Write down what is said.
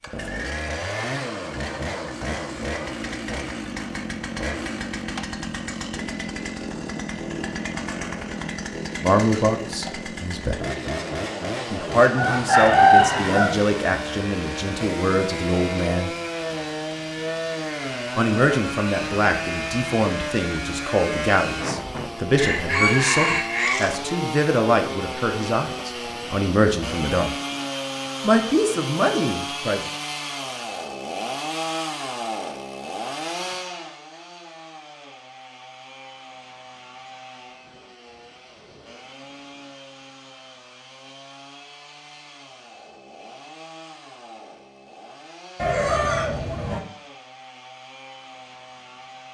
Marmubox is better. He hardened himself against the angelic action and the gentle words of the old man. On emerging from that black and deformed thing which is called the galleys, the bishop had hurt his soul, as too vivid a light would have hurt his eyes on emerging from the dark. "My piece of money!" cried